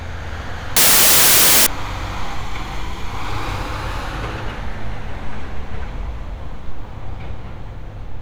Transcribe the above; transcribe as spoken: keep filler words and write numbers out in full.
(no speech)